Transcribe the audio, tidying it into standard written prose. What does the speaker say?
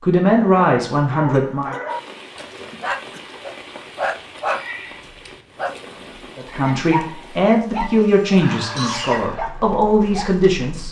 Could a man rise 100 miles? That country adds the peculiar changes in its color. Of all these conditions,